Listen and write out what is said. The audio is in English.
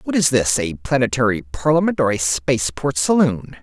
What is this, a planetary parliament or a spaceport saloon?